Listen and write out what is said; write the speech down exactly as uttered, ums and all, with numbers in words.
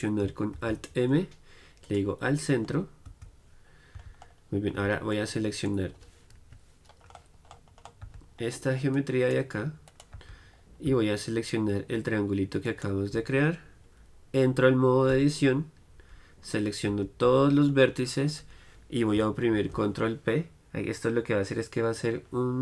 con Alt M, le digo al centro. Muy bien, ahora voy a seleccionar esta geometría de acá y voy a seleccionar el triangulito que acabamos de crear. Entro al modo de edición, selecciono todos los vértices y voy a oprimir control P. Esto lo que va a hacer es que va a hacer un